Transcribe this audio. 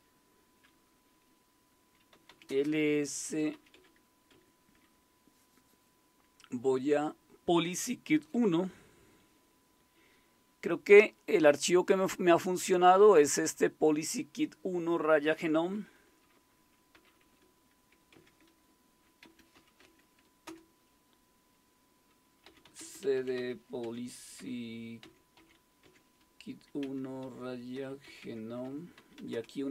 ls voy a polycircuit1. Creo que el archivo que me ha funcionado es este polycircuit1 /genome. cd polycircuit1 /genome y aquí